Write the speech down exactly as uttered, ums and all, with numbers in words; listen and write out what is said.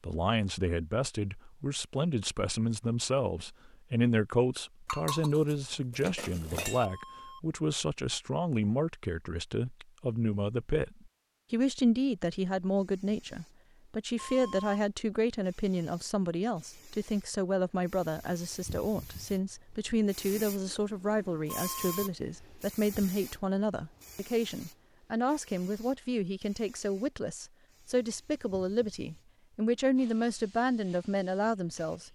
The lions they had bested were splendid specimens themselves, and in their coats Tarzan noted a suggestion of the black, which was such a strongly marked characteristic of Numa the Pit. He wished indeed that he had more good nature, but she feared that I had too great an opinion of somebody else to think so well of my brother as a sister ought, since between the two there was a sort of rivalry as to abilities that made them hate one another, occasion, and ask him with what view he can take so witless, so despicable a liberty, in which only the most abandoned of men allow themselves,